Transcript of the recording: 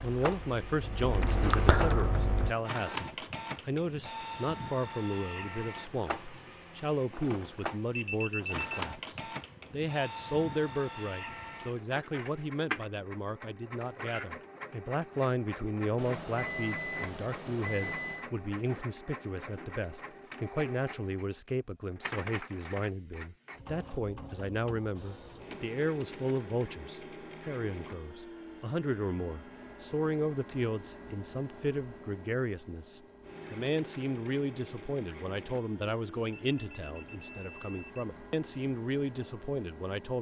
On one of my first jaunts into the suburbs of Tallahassee, I noticed, not far from the road, a bit of swamp, shallow pools with muddy borders and flats. They had sold their birthright, though exactly what he meant by that remark I did not gather. A black line between the almost black beak and dark blue head would be inconspicuous at the best, and quite naturally would escape a glimpse so hasty as mine had been. At that point, as I now remember, the air was full of vultures, carrion crows, 100 or more, soaring over the fields in some fit of gregariousness. The man seemed really disappointed when I told him that I was going into town instead of coming from it.